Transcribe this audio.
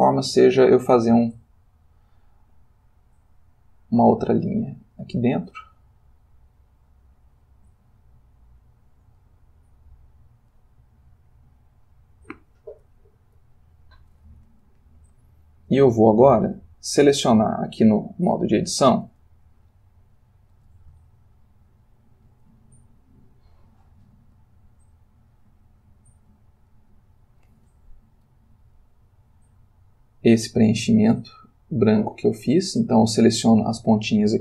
forma seja eu fazer uma outra linha aqui dentro. E eu vou agora selecionar aqui no modo de edição esse preenchimento branco que eu fiz. Então eu seleciono as pontinhas aqui